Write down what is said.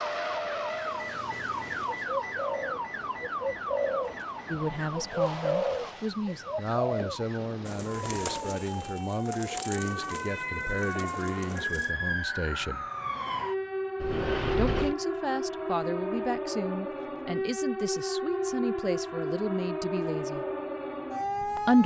He would have us call him was music. Now, in a similar manner, he is spreading thermometer screens to get comparative readings with the home station. Don't cling so fast. Father will be back soon. And isn't this a sweet sunny place for a little maid to be lazy?